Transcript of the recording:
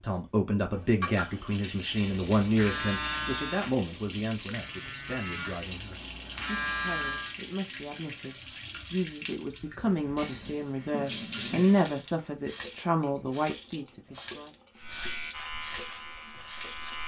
Tom opened up a big gap between his machine and the one nearest him, which at that moment was the Antoinette with the Spaniard driving her. Mr. Carroll, it must be admitted, used it with becoming modesty and reserve, and never suffers it to trammel the white feet of his bride.